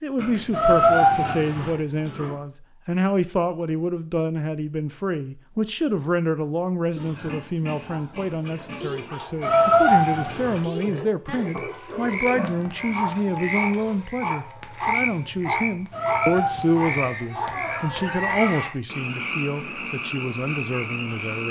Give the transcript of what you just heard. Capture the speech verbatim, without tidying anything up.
it would be superfluous to say what his answer was, and how he thought what he would have done had he been free, which should have rendered a long residence with a female friend quite unnecessary for Sue. According to the ceremony as there printed, my bridegroom chooses me of his own will and pleasure, but I don't choose him. Toward Sue was obvious, and she could almost be seen to feel that she was undeserving in his adoration.